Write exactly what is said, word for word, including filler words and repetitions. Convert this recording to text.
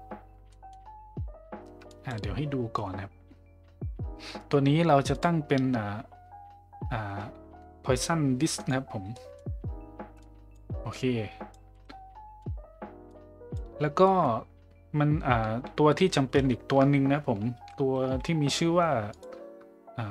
อ่าเดี๋ยวให้ดูก่อนนะครับตัวนี้เราจะตั้งเป็นอ่าอ่า poison disk นะครับผมโอเคแล้วก็มันอ่าตัวที่จำเป็นอีกตัวหนึ่งนะผมตัวที่มีชื่อว่า